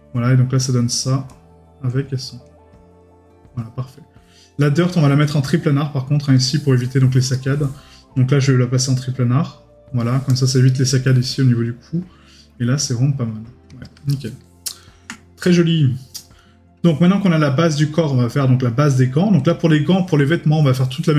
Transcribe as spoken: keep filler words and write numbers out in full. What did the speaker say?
Voilà, et donc là, ça donne ça avec et sans. Voilà, parfait. La dirt, on va la mettre en triplanar, par contre, hein, ici, pour éviter donc les saccades. Donc là, je vais la passer en triplanar. Voilà, comme ça, ça évite les saccades ici au niveau du cou. Et là, c'est vraiment pas mal. Ouais, nickel. Très joli. Donc maintenant qu'on a la base du corps, on va faire donc la base des gants. Donc là, pour les gants, pour les vêtements, on va faire toute la même